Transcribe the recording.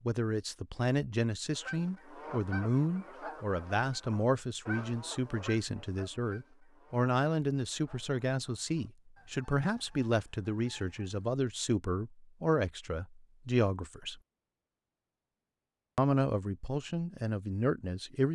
Whether it's the planet Genesistrine, or the Moon, or a vast amorphous region superjacent to this Earth, or an island in the Super Sargasso Sea, should perhaps be left to the researchers of other super, or extra, geographers. Phenomena of repulsion and of inertness